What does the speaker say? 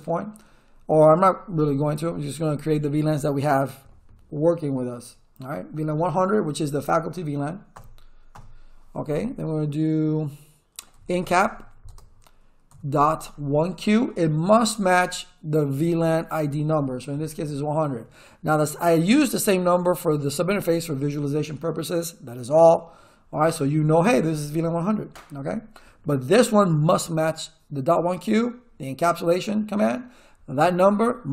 point. Or I'm not really going to. I'm just going to create the VLANs that we have working with us. All right, VLAN 100, which is the faculty VLAN. Okay, then we're going to do incap.1q. It must match the VLAN ID number. So in this case, it's 100. Now, I use the same number for the subinterface for visualization purposes. That is all. All right, so you know, hey, this is VLAN 100. Okay, but this one must match the .1q, the encapsulation command. That number